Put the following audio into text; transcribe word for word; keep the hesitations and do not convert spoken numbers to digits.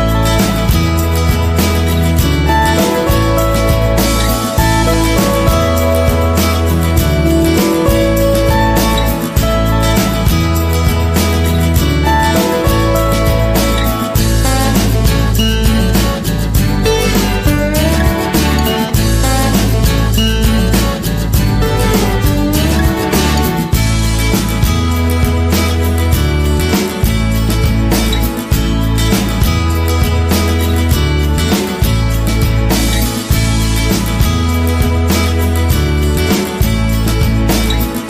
(no speech)